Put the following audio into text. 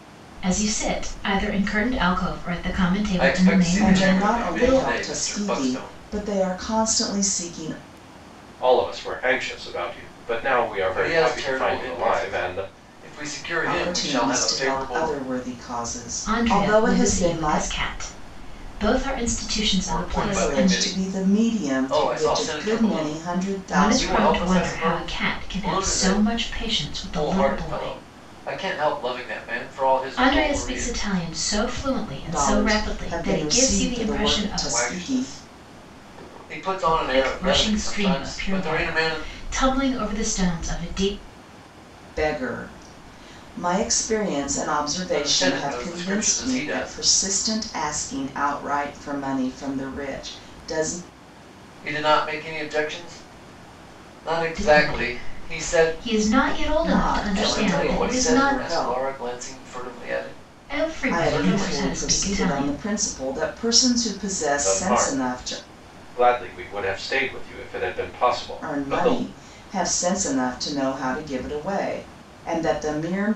As you sit, either in curtained alcove or at the common table in the main room. They're not a little tuskegee, but they are constantly seeking. All of us were anxious about you, but now we are very happy to find you alive, and if we secure him, we shall have a favorable other worthy causes. Andrea, although it has been my cat. Both are institutions of the place, and to be the medium to which a good many 100,000. One is prone to wonder how a cat can have so much patience with a little boy. I can't help loving that man for all his. Andrea speaks Italian so fluently and so rapidly that it gives you the impression of he puts on an air of rushing stream of pure water, tumbling over the stones of a deep beggar. My experience and observation have convinced me that persistent asking outright for money from the rich doesn't. He did not make any objections? Not exactly. He said he is not yet old enough to understand that it is not. Laura glancing furtively at it. Everybody knows how to speak Italian. On the principle that persons who possess sense enough to gladly we would have stayed with you if it had been possible. Earn money, have sense enough to know how to give it away, and that the mere